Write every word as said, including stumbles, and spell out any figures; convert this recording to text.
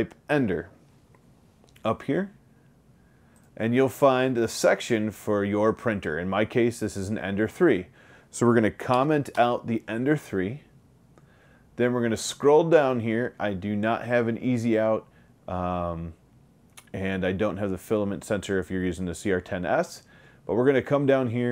Enter up here, and you'll find a section for your printer. In my case, this is an Ender three. So we're going to comment out the Ender three. Then we're going to scroll down here. I do not have an easy out, um, and I don't have the filament sensor if you're using the C R ten S. But we're going to come down here